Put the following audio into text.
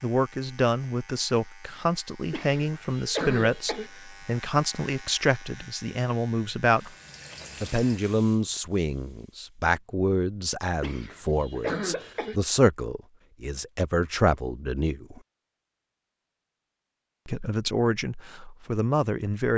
The work is done with the silk constantly hanging from the spinnerets and constantly extracted as the animal moves about. The pendulum swings backwards and forwards. The circle is ever traveled anew. Of its origin, for the mother invariably